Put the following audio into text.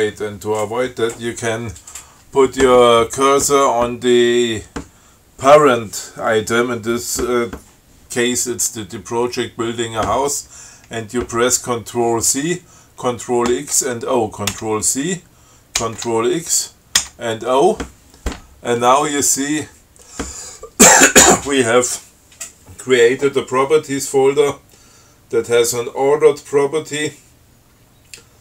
And to avoid that, you can put your cursor on the parent item. In this case it's the project building a house, and you press Ctrl C, Ctrl X and O, Ctrl C, Ctrl X and O, and now you see we have created a properties folder that has an ordered property